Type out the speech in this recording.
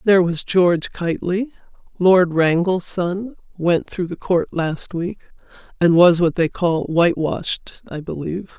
There was George Kiteley, Lord Wrangell's son, went through the court last week and was what they call whitewashed, I believe.